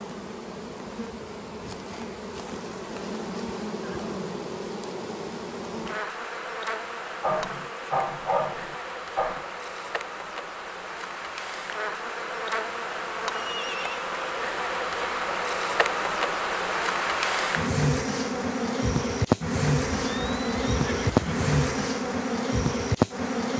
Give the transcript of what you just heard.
(no speech)